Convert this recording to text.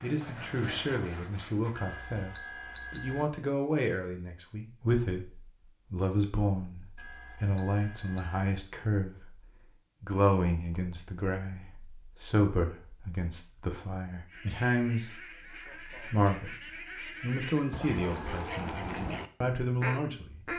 It isn't true, surely, what Mr. Wilcox says, but you want to go away early next week. With it, love is born, and alights on the highest curve, glowing against the grey, sober against the fire. It hangs. Margaret, you must go and see the old place sometime. Drive to the Milan Archely.